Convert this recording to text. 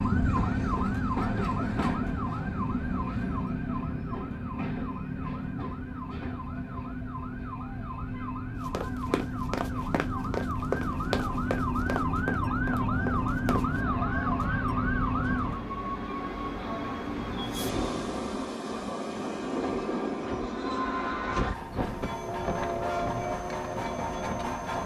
(no speech)